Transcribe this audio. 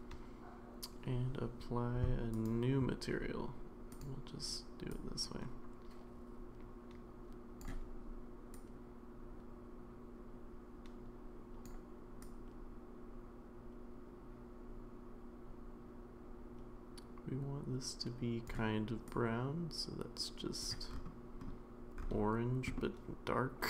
And apply a new material. We'll just do it this way. We want this to be kind of brown, so that's just orange but dark.